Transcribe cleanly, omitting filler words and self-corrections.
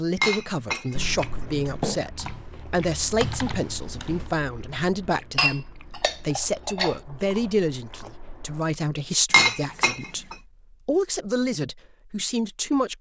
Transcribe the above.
little recovered from the shock of being upset, and their slates and pencils have been found and handed back to them, they set to work very diligently to write out a history of the accident. All except the lizard, who seemed too much